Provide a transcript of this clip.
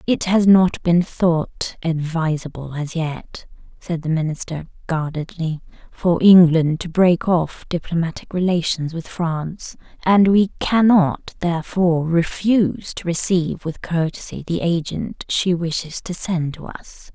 "It has not been thought advisable as yet," said the minister guardedly, "for England to break off diplomatic relations with France, and we cannot, therefore, refuse to receive with courtesy the agent she wishes to send to us.